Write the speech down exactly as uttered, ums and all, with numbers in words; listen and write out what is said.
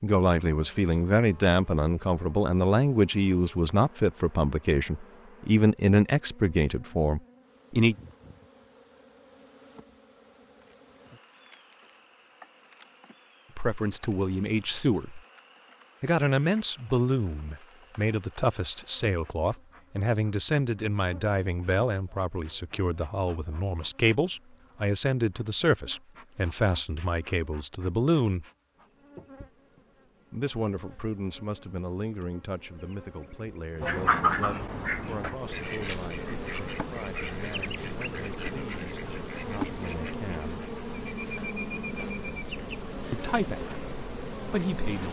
Golightly was feeling very damp and uncomfortable, and the language he used was not fit for publication, even in an expurgated form. You need... Preference to William H. Seward. I got an immense balloon made of the toughest sailcloth, and having descended in my diving bell and properly secured the hull with enormous cables, I ascended to the surface and fastened my cables to the balloon. This wonderful prudence must have been a lingering touch of the mythical plate layer of blood, for across the borderline people tried to manage when they please, not when they can. Type it, but he paid no